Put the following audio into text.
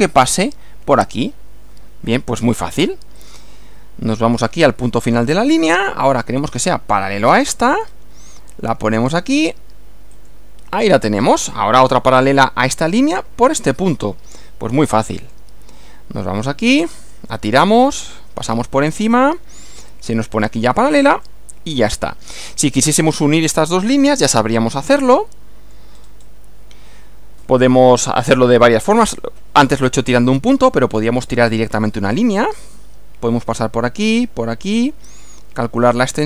que pase por aquí. Bien, pues muy fácil. Nos vamos aquí al punto final de la línea. Ahora queremos que sea paralelo a esta. La ponemos aquí. Ahí la tenemos. Ahora otra paralela a esta línea por este punto. Pues muy fácil. Nos vamos aquí, la tiramos, pasamos por encima, se nos pone aquí ya paralela y ya está. Si quisiésemos unir estas dos líneas ya sabríamos hacerlo. Podemos hacerlo de varias formas. Antes lo he hecho tirando un punto, pero podríamos tirar directamente una línea. Podemos pasar por aquí, calcular la extensión.